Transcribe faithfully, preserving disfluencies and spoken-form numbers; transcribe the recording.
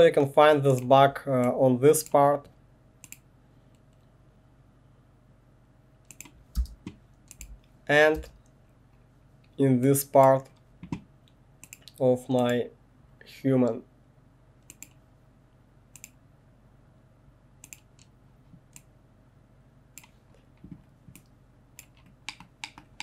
You can find this bug uh, on this part. And in this part of my human.